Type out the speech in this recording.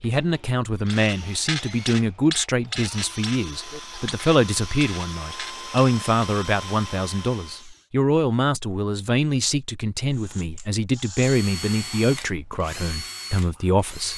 He had an account with a man who seemed to be doing a good straight business for years, but the fellow disappeared one night, owing father about $1,000. Your royal master will as vainly seek to contend with me as he did to bury me beneath the oak tree, cried Herne. Come of the office.